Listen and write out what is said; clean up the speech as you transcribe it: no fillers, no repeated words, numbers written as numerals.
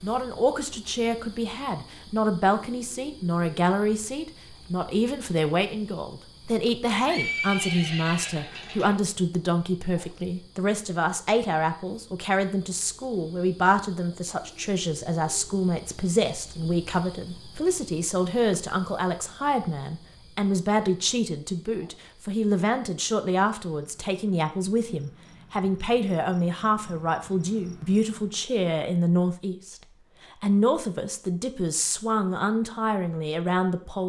Not an orchestra chair could be had, not a balcony seat, nor a gallery seat, not even for their weight in gold. Then eat the hay, answered his master, who understood the donkey perfectly. The rest of us ate our apples, or carried them to school, where we bartered them for such treasures as our schoolmates possessed and we coveted. Felicity sold hers to Uncle Alec's hired man, and was badly cheated to boot, for he levanted shortly afterwards, taking the apples with him, having paid her only half her rightful due. Beautiful chair in the northeast. And north of us the dippers swung untiringly around the pole